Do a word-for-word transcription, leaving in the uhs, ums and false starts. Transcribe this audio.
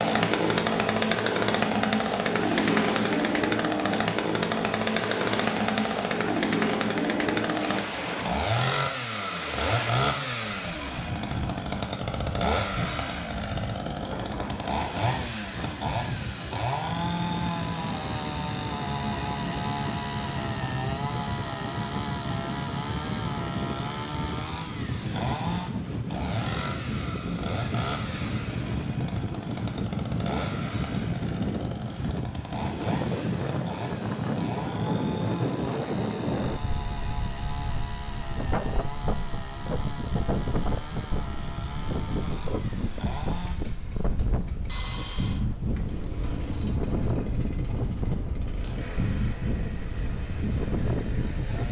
(no speech)